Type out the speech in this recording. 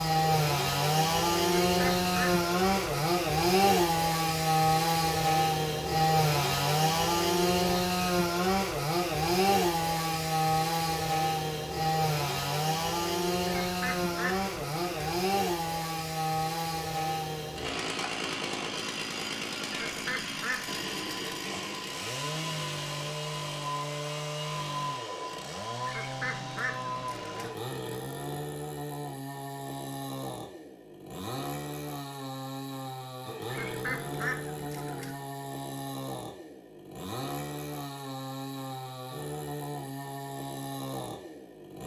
(no speech)